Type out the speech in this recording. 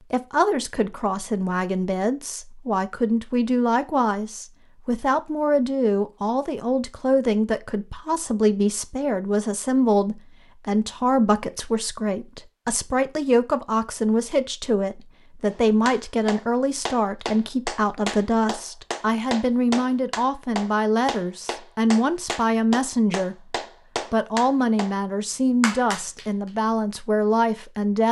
If others could cross in wagon beds, why couldn't we do likewise? Without more ado, all the old clothing that could possibly be spared was assembled, and tar buckets were scraped. A sprightly yoke of oxen was hitched to it, that they might get an early start and keep out of the dust. I had been reminded often by letters, and once by a messenger, but all money matters seemed dust in the balance where life and death